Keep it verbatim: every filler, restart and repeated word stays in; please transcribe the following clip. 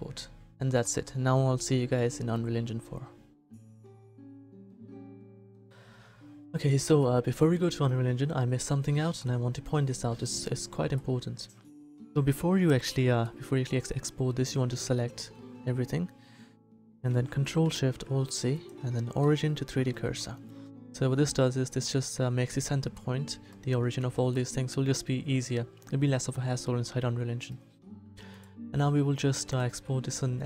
And that's it. Now I'll see you guys in Unreal Engine four. Okay, so uh, before we go to Unreal Engine, I missed something out, and I want to point this out. It's, it's quite important. So before you actually uh, before you actually ex export this, you want to select everything, and then Control Shift Alt C, and then Origin to three D Cursor. So what this does is this just uh, makes the center point, the origin of all these things. Will just be easier. It'll be less of a hassle inside Unreal Engine. And now we will just uh, export this in